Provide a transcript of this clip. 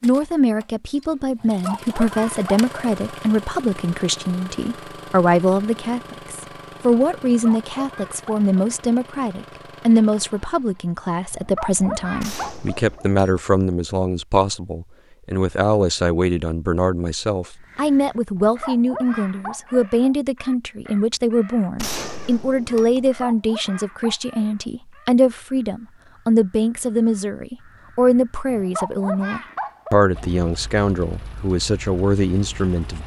North America peopled by men who profess a democratic and republican Christianity, a rival of the Catholics. For what reason the Catholics form the most democratic and the most republican class at the present time? We kept the matter from them as long as possible, and with Alice I waited on Bernard myself. I met with wealthy New Englanders who abandoned the country in which they were born in order to lay the foundations of Christianity and of freedom on the banks of the Missouri or in the prairies of Illinois. Hard at the young scoundrel, who was such a worthy instrument of